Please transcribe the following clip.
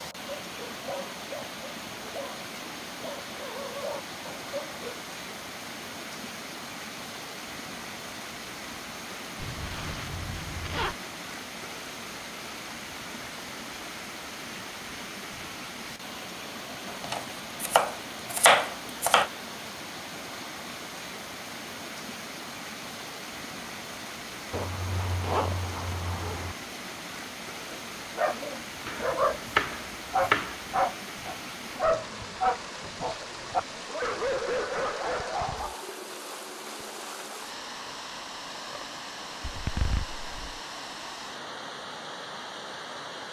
(no speech)